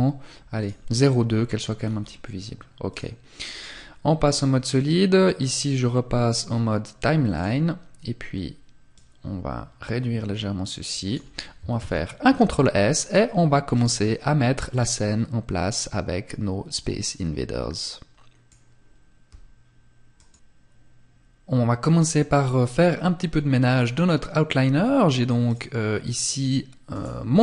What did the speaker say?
allez, 0,2, qu'elle soit quand même un petit peu visible. Ok. On passe en mode solide. Ici, je repasse en mode timeline. Et puis, on va réduire légèrement ceci. On va faire un CTRL S et on va commencer à mettre la scène en place avec nos Space Invaders. On va commencer par faire un petit peu de ménage dans notre outliner. J'ai donc ici mon